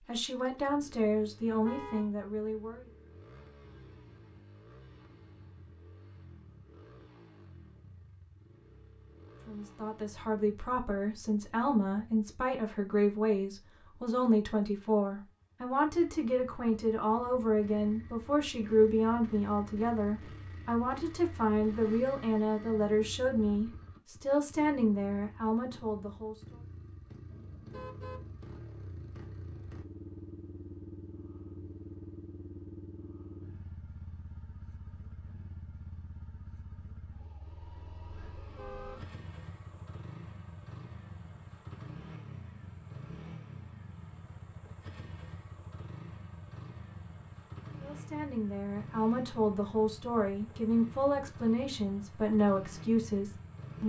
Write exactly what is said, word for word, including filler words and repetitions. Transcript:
As she went downstairs, the only thing that really worried her thought this hardly proper, since Alma, in spite of her grave ways, was only twenty-four. I wanted to get acquainted all over again before she grew beyond me altogether. I wanted to find the real Anna the letters showed me. Still standing there, Alma told the whole story. Standing there, Alma told the whole story, giving full explanations but no excuses.